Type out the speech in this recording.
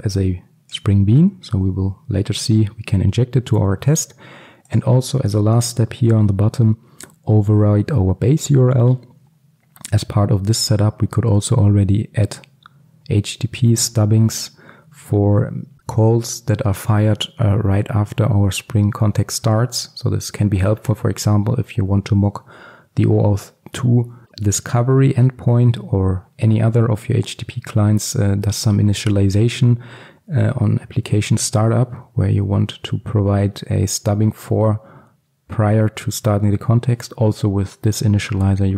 as a Spring Bean. So we will later see we can inject it to our test. And also as a last step here on the bottom, override our base URL. As part of this setup, we could also already add HTTP stubbings for calls that are fired right after our Spring context starts. So this can be helpful, for example, if you want to mock the OAuth 2 discovery endpoint, or any other of your HTTP clients does some initialization on application startup, where you want to provide a stubbing for prior to starting the context. Also with this initializer, you